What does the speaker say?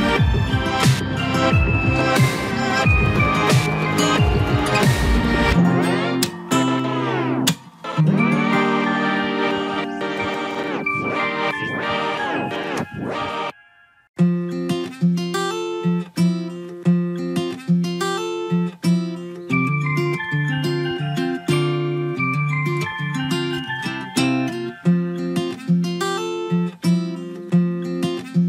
(no speech)